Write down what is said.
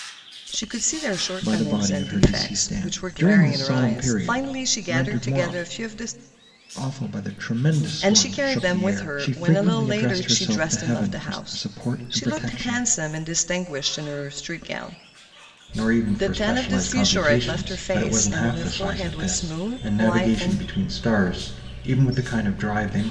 She could see their shortcomings and defects, which were glaring in her eyes. Finally, she gathered together a few of the awful by the tremendous and she carried them with her when a little later she dressed and left the house. She looked handsome and distinguished in her street gown. The tan of the seashore had left her face, and her forehead was smooth, and navigation between stars, even with the kind of drive they